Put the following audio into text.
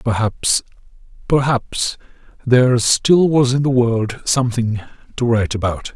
Perhaps there still was in the world something to write about.